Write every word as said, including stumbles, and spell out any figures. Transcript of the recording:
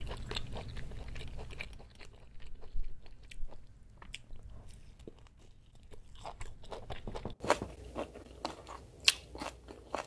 (no speech)